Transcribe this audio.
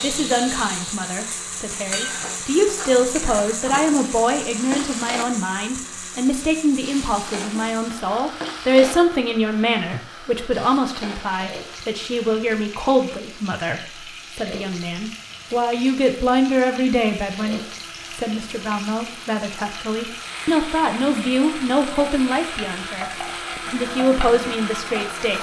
"This is unkind, mother," said Harry. "Do you still suppose that I am a boy ignorant of my own mind, and mistaking the impulses of my own soul? There is something in your manner which would almost imply that she will hear me coldly, mother," said the young man. "Why, you get blinder every day, Bedwin," said Mr. Brownlow, rather testily. "No thought, no view, no hope in life beyond her. And if you oppose me in this great stake,